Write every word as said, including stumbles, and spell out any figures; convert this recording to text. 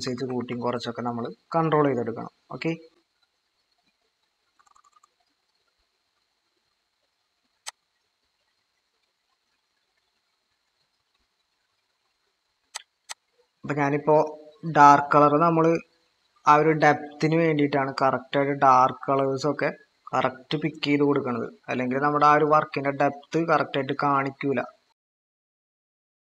Size കൂട്ടിയും കുറച്ചൊക്കെ നമ്മൾ കൺട്രോൾ ചെയ്തെടുക്കണം. ഓക്കെ, അപ്പോൾ ഞാനിപ്പോൾ ഡാർക്ക് കളർ നമ്മൾ ആ ഒരു ഡെപ്തിന് വേണ്ടിയിട്ടാണ് കറക്റ്റായിട്ട് ഡാർക്ക് കളേഴ്സൊക്കെ കറക്റ്റ് പിക്ക് ചെയ്ത് കൊടുക്കുന്നത്. അല്ലെങ്കിൽ നമ്മുടെ ആ ഒരു വർക്കിൻ്റെ ഡെപ്ത് കറക്റ്റായിട്ട് കാണിക്കൂല.